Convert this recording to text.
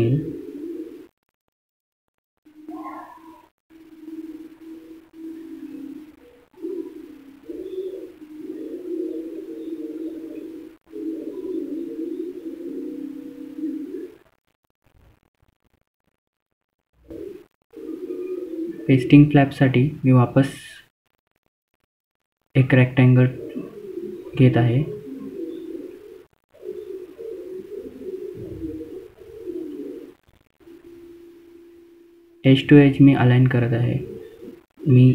Pasting फ्लॅपसाठी मी वापस एक rectangle घेत आहे. As to as me align करत आहे. मी